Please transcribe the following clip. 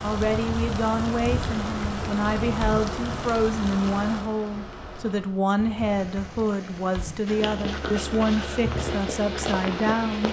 Already we had gone away from him, when I beheld two frozen in one hole, so that one head hood was to the other. This one fixed us upside down.